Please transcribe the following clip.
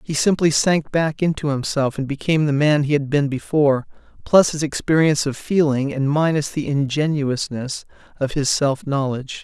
He simply sank back into himself and became the man he had been before, plus his experience of feeling and minus the ingenuousness of his self-knowledge.